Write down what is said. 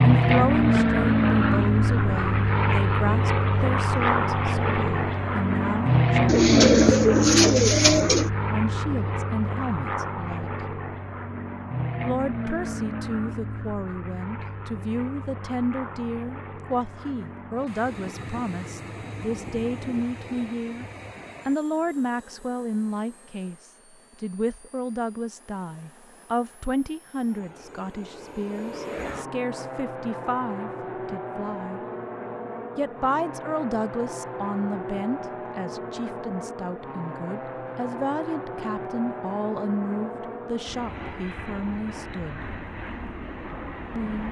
and throwing straight their bows away, they grasped their swords so bold, and now on shields and helmets alike. Lord Percy to the quarry went, to view the tender deer. Quoth he, Earl Douglas promised this day to meet me here, and the Lord Maxwell in like case did with Earl Douglas die. Of 20,000 Scottish spears, scarce 55 did fly. Yet bides Earl Douglas on the bent, as chieftain stout and good, as valiant captain all unmoved, the shot he firmly stood.